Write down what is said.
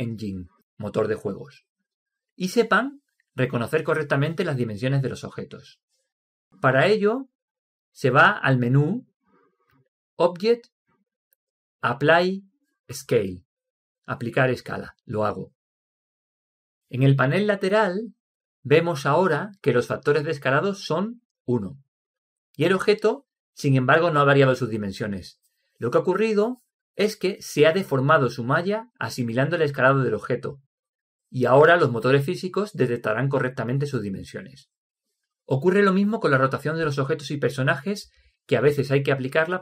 Engine, motor de juegos, y sepan reconocer correctamente las dimensiones de los objetos. Para ello, se va al menú Object, Apply, Scale, aplicar escala. Lo hago. En el panel lateral vemos ahora que los factores de escalado son 1 y el objeto, sin embargo, no ha variado sus dimensiones. Lo que ha ocurrido es que se ha deformado su malla asimilando el escalado del objeto y ahora los motores físicos detectarán correctamente sus dimensiones. Ocurre lo mismo con la rotación de los objetos y personajes, que a veces hay que aplicarla